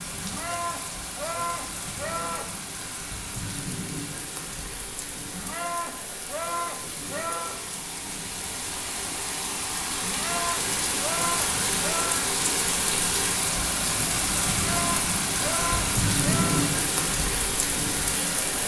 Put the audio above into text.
(no speech)